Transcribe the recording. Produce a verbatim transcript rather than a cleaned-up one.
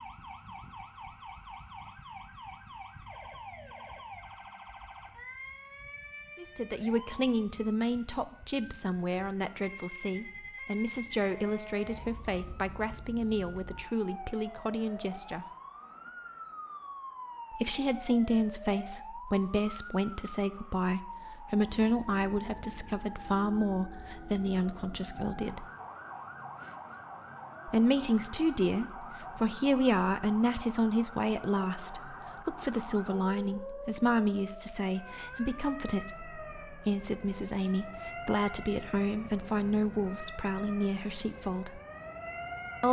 Insisted that you were clinging to the main-top jib somewhere on that dreadful sea, and Missus Joe illustrated her faith by grasping Emile with a truly Pillicodian gesture. If she had seen Dan's face when Bess went to say goodbye, her maternal eye would have discovered far more than the unconscious girl did. And meetings too, dear, for here we are and Nat is on his way at last. Look for the silver lining, as Mamma used to say, and be comforted, answered Missus Amy, glad to be at home and find no wolves prowling near her sheepfold.